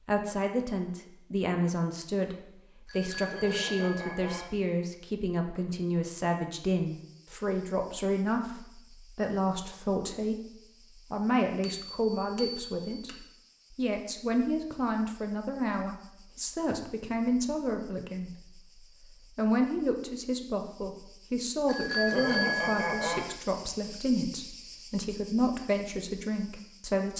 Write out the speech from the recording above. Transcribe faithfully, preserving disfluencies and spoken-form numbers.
Outside the tent the Amazons stood. They struck their shields with their spears, keeping up a continuous savage din. "Three drops are enough," at last thought he. "I may at least cool my lips with it." Yet when he had climbed for another hour, his thirst became intolerable again, and when he looked at his bottle he saw that there were only five or six drops left in it, and he could not venture to drink. So he